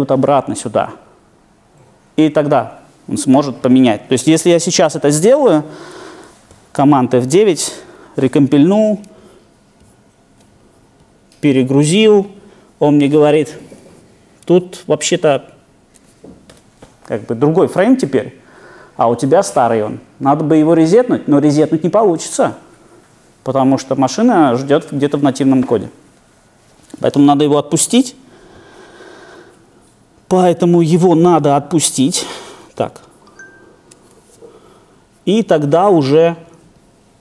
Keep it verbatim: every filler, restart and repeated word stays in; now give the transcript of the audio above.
обратно сюда. И тогда он сможет поменять. То есть если я сейчас это сделаю, команд эф девять, рекомпильнул, перегрузил, он мне говорит, тут вообще-то как бы другой фрейм теперь, а у тебя старый он. Надо бы его резетнуть, но резетнуть не получится, потому что машина ждет где-то в нативном коде. Поэтому надо его отпустить. Поэтому его надо отпустить. Так. И тогда уже